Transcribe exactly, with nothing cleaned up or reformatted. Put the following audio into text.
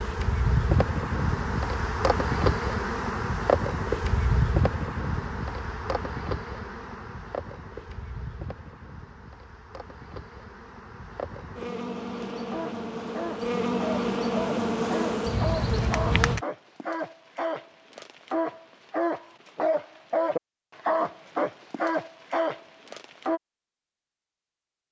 (no speech)